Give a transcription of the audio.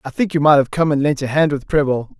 I think you might have come and lent a hand with Preble.